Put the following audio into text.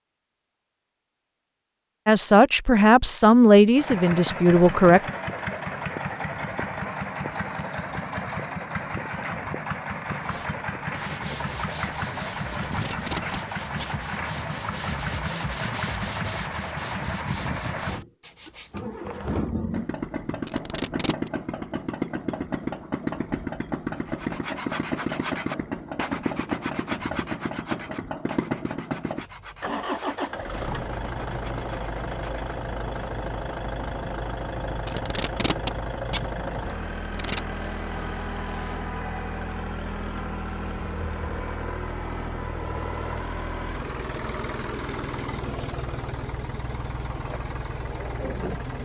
As such, perhaps some ladies of indisputable correctness